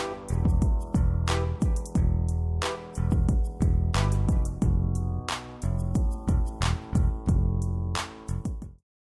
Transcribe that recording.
(no speech)